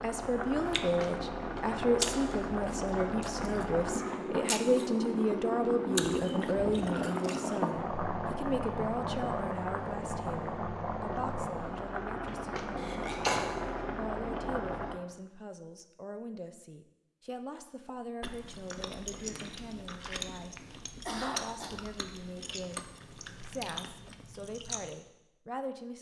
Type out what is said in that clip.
As for Beulah Village, after its sleep of months under deep snowdrifts, it had waked into the adorable beauty of an early New England summer. You could make a barrel chow on an hourglass table, a box lounge on a mattress or a low table for games and puzzles, or a window seat. She had lost the father of her children and the dear companion of her life, and that loss could never be made good. Sass, so they parted, rather to Miss